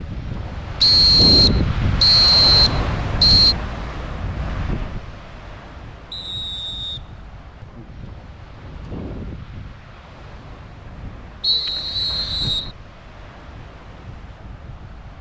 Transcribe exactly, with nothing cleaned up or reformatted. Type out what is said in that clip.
(no speech)